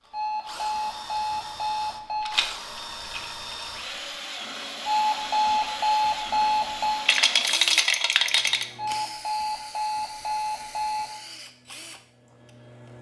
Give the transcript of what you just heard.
(no speech)